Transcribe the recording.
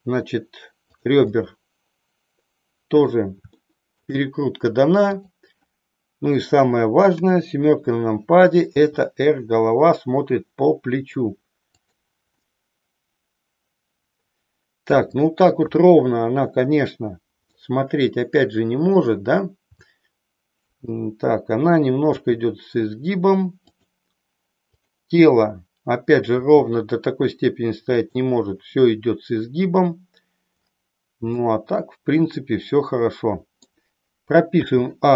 Значит, ребер тоже перекрутка дана. Ну и самое важное, семерка на нампаде, это R, голова смотрит по плечу. Так, ну так вот ровно она, конечно, смотреть опять же не может, да? Так, она немножко идет с изгибом. Тело, опять же, ровно до такой степени стоять не может. Все идет с изгибом. Ну а так, в принципе, все хорошо. Прописываем